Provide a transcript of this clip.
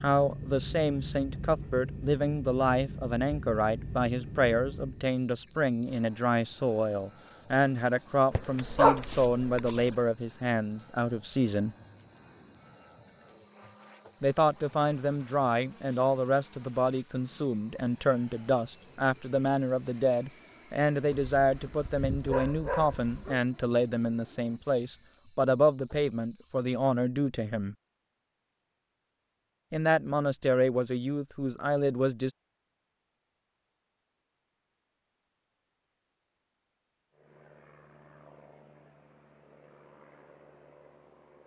how the same St. Cuthbert, living the life of an anchorite by his prayers, obtained a spring in a dry soil, and had a crop from seed sown by the labor of his hands out of season. They thought to find them dry, and all the rest of the body consumed and turned to dust, after the manner of the dead, and they desired to put them into a new coffin, and to lay them in the same place, but above the pavement, for the honor due to him. In that monastery was a youth whose eyelid was